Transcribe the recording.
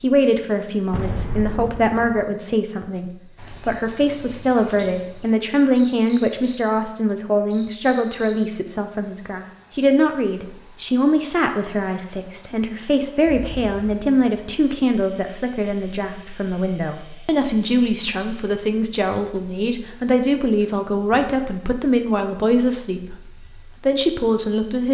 He waited for a few moments in the hope that Margaret would say something, but her face was still averted, and the trembling hand which Mr. Austin was holding struggled to release itself from his grasp. She did not read. She only sat with her eyes fixed, and her face very pale in the dim light of 2 candles that flickered in the draught from the window. Enough in Julie's trunk for the things Gerald will need, and I do believe I'll go right up and put them in while the boy's asleep. Then she paused and looked at